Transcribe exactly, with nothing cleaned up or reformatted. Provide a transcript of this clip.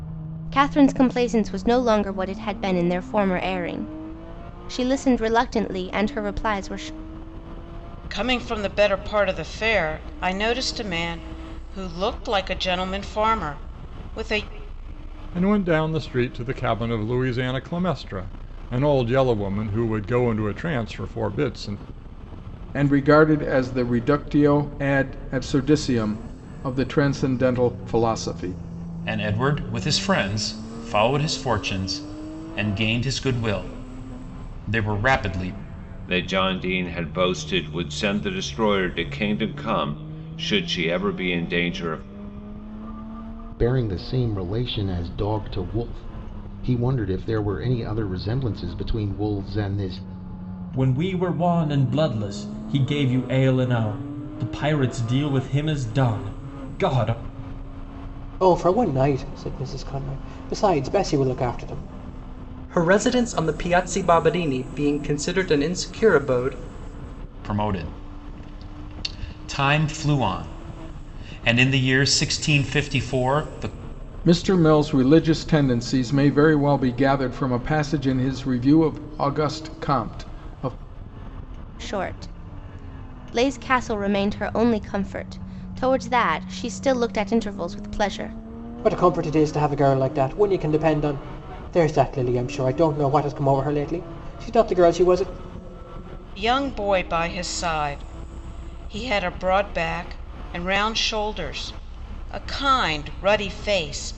Catherine's complaisance was no longer what it had been in their former airing. She listened reluctantly, and her replies were sh- Coming from the better part of the fair, I noticed a man who looked like a gentleman farmer, with a... and went down the street to the cabin of Louisiana Clemestra, an old yellow woman who would go into a trance for four bits and... and regarded as the reductio ad absurdissimum of the transcendental philosophy. And Edward, with his friends, followed his fortunes, and gained his goodwill. They were rapidly... that John Dean had boasted would send the destroyer to Kingdom Come, should she ever be in danger of... bearing the same relation as dog to wolf. He wondered if there were any other resemblances between wolves and this... When we were wan and bloodless, he gave you ale enow. The pirates deal with him as dung. God... Oh, for one night, said Missus Conroy. Besides, Bessie will look after them. Her residence on the Piazzi Barberini being considered an insecure abode... promoted. Time flew on, and in the year sixteen fifty-four, the... Mister Mill's religious tendencies may very well be gathered from a passage in his review of Auguste Comte of... Short. Lay's castle remained her only comfort. Towards that, she still looked at intervals with pleasure. What a comfort it is to have a girl like that, one you can depend on. There's that Lily, I'm sure. I don't know what has come over her lately. She's not the girl she was at... Young boy by his side. He had a broad back and round shoulders, a kind, ruddy face,